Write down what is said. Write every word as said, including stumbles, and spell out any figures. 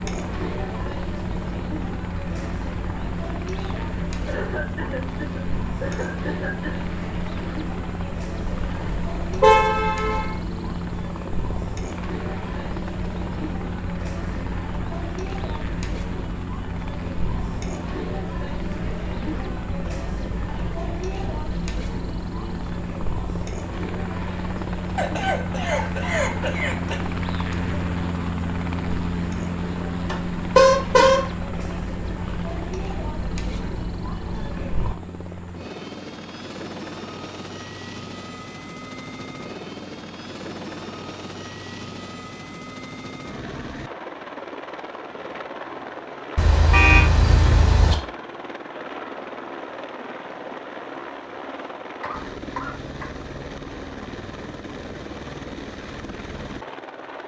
(no speech)